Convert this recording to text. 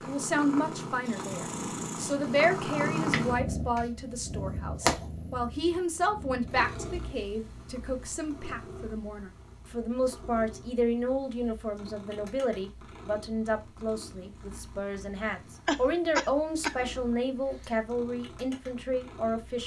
will sound much finer there. So the bear carried his wife's body to the storehouse, while he himself went back to the cave to cook some pap for the mourner. For the most part, either in old uniforms of the nobility, buttoned up closely with spurs and hats, or in their own special naval, cavalry, infantry, or official